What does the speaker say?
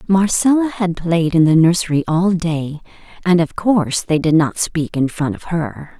Marcella had played in the nursery all day, and of course they did not speak in front of her.